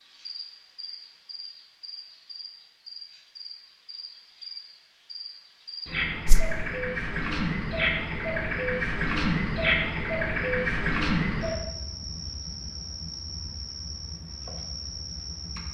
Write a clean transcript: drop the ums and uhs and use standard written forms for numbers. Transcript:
(no speech)